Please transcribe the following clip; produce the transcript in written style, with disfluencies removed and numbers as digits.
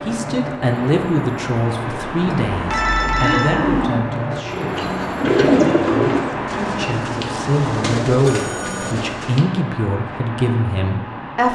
feasted and lived with the trolls for 3 days, and then returned to his ship. Chest of silver and gold, which Ingiborg had given him. A